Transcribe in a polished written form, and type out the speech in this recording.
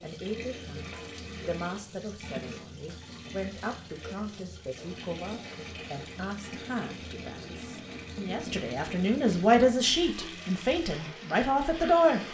and 805, the master of ceremonies went up to Countess Petlikova and asked her to dance. "Yesterday afternoon as white as a sheet, and fainted right off at the door.